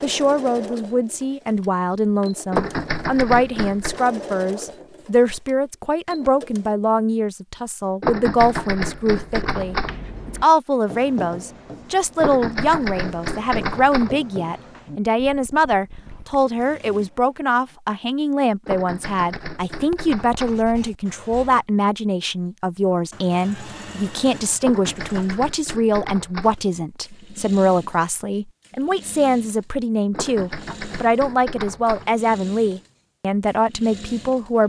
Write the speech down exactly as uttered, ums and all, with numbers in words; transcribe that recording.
The shore road was woodsy and wild and lonesome. On the right hand, scrub firs, their spirits quite unbroken by long years of tussle with the gulf winds, grew thickly. It's all full of rainbows, just little young rainbows that haven't grown big yet, and Diana's mother told her it was broken off a hanging lamp they once had. I think you'd better learn to control that imagination of yours, Anne. You can't distinguish between what is real and what isn't, said Marilla crossly. And White Sands is a pretty name too, but I don't like it as well as Avonlea, and that ought to make people who are